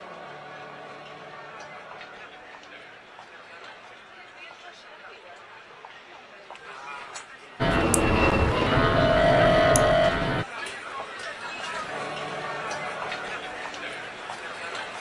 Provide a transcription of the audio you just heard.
(no speech)